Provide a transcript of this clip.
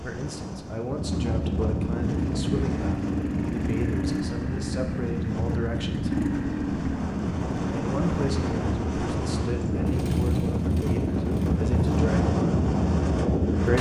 For instance, I once dreamt about a kind of swimming bath with bathers suddenly separated in all directions. In one place on the person slid bending towards one of the bathers as if to drag him out.